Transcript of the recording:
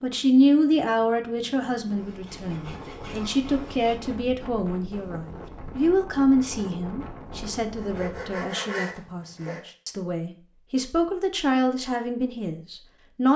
But she knew the hour at which her husband would return, and she took care to be at home when he arrived. "You will come and see him?" she said to the rector as she left the parsonage. "That's the way." He spoke of the child as having been his, not